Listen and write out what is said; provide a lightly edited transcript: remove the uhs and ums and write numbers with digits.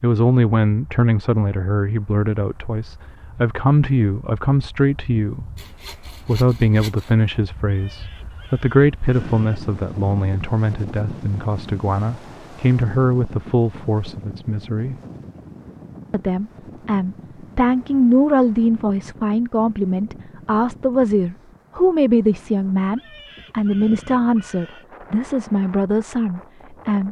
It was only when, turning suddenly to her, he blurted out twice, "I've come to you, I've come straight to you," without being able to finish his phrase, that the great pitifulness of that lonely and tormented death in Costaguana came to her with the full force of its misery. "Them, thanking Nur al-Din for his fine compliment, asked the Wazir, 'Who may be this young man?' And the minister answered, 'This is my brother's son,